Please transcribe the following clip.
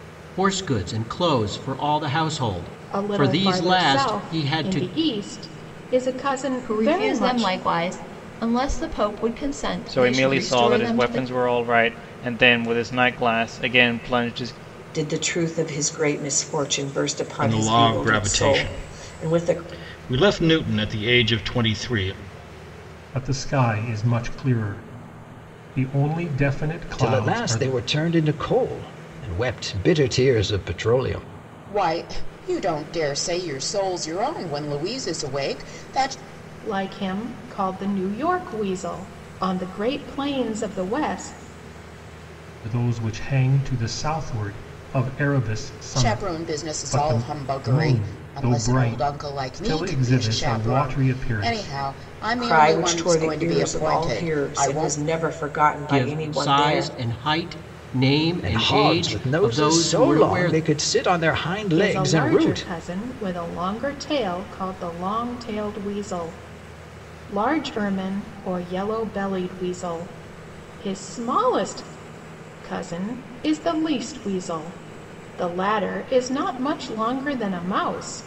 horse goods and clothes for all the household. For these last he had to... In the east is a cousin who refused them likewise, unless the Pope would consent. So he merely saw that his weapons were all right, and then with his night glass again plunged his... Did the truth of his great misfortune burst upon his bewildered soul. And with the... We left Newton at the age of 23. But the sky is much clearer. The only definite clouds... Till at last they were turned into coal, and wept bitter tears of petroleum. Why, you don't dare say your soul's your own when Louise is awake. That, like him, called the New York weasel, on the great plains of the west. Those which hang to the southward of Erebus summit. Chaperone business is all humbuggery, unless an old uncle like me can be a chaperone. Anyhow, I'm the only one who's going to be appointed. I was never forgotten by anyone size there. And height, name and age with noses of those so long they could sit on their hind legs and root. There's a larger cousin with a longer tail called the long-tailed weasel. Large ermine or yellow-bellied weasel. His smallest cousin is the least weasel. The latter is not much longer than a mouse,